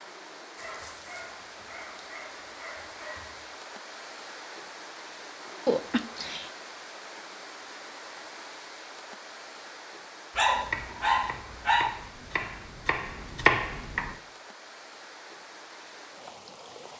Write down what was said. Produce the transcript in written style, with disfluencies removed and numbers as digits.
Cool.